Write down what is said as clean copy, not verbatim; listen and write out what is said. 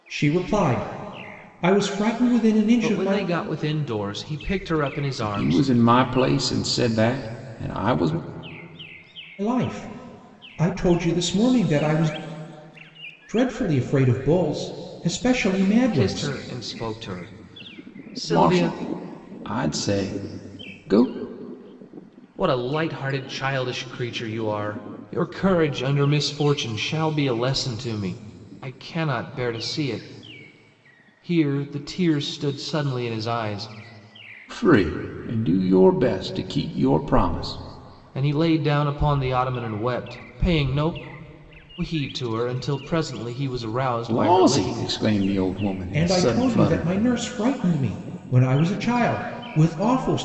She replied. I was frightened within an inch of my... But when they got within doors, he picked her up in his arms. He was in my place and said that, and I was... Life. I told you this morning that I was dreadfully afraid of bulls, especially mad ones. Kissed her and spoke to her. Sylvia, Marshall, I'd say, go. What a light-hearted, childish creature you are. Your courage under misfortune shall be a lesson to me. I cannot bear to see it. Here the tears stood suddenly in his eyes. Free, and do your best to keep your promise. And he laid down upon the ottoman and wept, paying no heed to her until presently he was aroused by her licking. Exclaimed the old woman. And I told you that my nurse frightened me when I was a child with awful